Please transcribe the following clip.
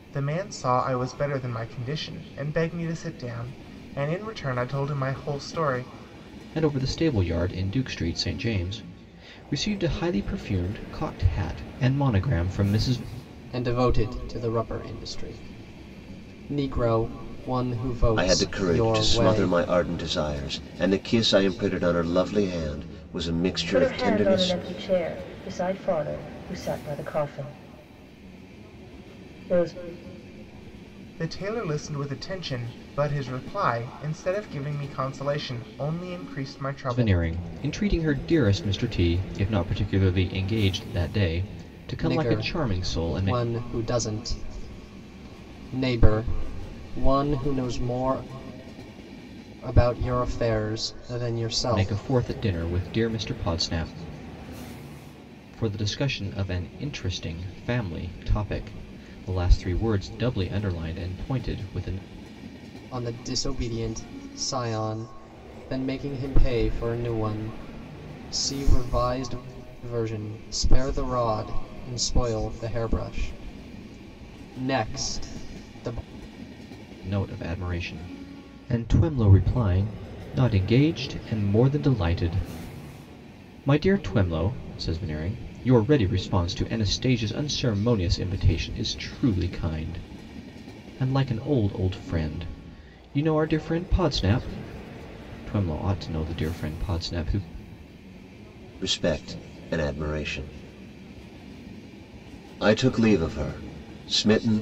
The man saw I was better than my condition, and begged me to sit down, and in return I told him my whole story. And over the stable yard in Duke Street, St. James, received a highly perfumed cocked hat and monogram from Mrs. and devoted to the rubber industry. Negro, one who votes. I had the courage to smother my ardent desires, and the kiss I imprinted on her lovely hand was a mixture of tenderness. Put her hand on an empty chair beside father, who sat by the coffin. The tailor listened with attention, but his reply, instead of giving me consolation, only increased my trouble. Veneering, entreating her dearest Mr. T, if not particularly engaged that day, to come like a charming soul and one who doesn't. Neighbor, one who knows more about your affairs than yourself. Make a fourth at dinner with dear Mr. Podsnap for the discussion of an interesting family topic. The last 3 words doubly underlined and pointed with an on the disobedient scion, then making him pay for a new one. See revised version. Spare the rod and spoil the hairbrush. Next, the note of admiration. And Twemlow replying, not engaged and more than delighted. My dear Twemlow, says Veneering, your ready response to Anastasia's unceremonious invitation is truly kind, and like an old friend. You know our dear friend Podsnap? Twemlow ought to know the dear friend Podsnap, who respect and admiration. I took leave of her, smitten